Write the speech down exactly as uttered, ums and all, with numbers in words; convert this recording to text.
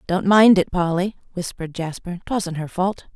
"Don't mind it, Polly," whispered Jasper. "'Twasn't her fault."